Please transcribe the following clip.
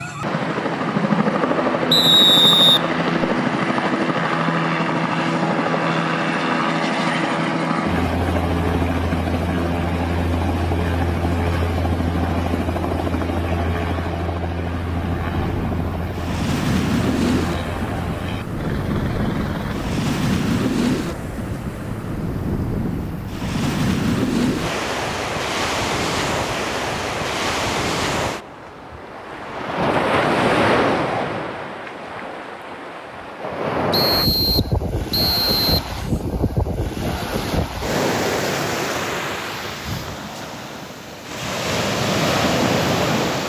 (no speech)